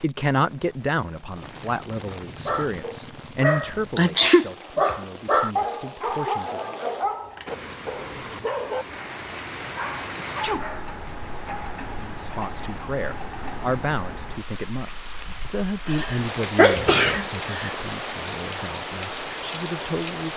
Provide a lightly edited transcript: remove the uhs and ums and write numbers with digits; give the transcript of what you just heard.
It cannot get down upon the flat level of experience and interpolate itself piecemeal between distinct portions of it. In response to prayer, are bound to think it must. If there had been any good news, such as the peace or darkness, she would have told me